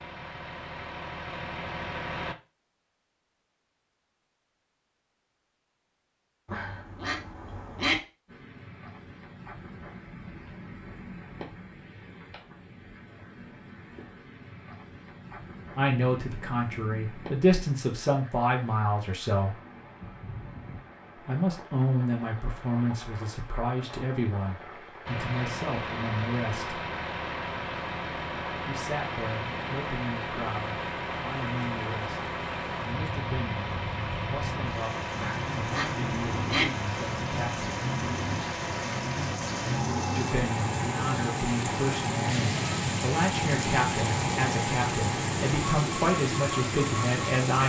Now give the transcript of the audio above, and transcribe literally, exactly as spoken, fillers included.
I know to the contrary, a distance of some five miles or so. I must own that my performance was a surprise to everyone, and to myself among the rest. We sat there, looking in the crowd, I among the rest, and Mister Bingley, bustling up and acting with a neatness that was taxing. Mister Bingley had the honour of being first in the name. The Latchmere captain, as a captain, had become quite as much a figurehead as I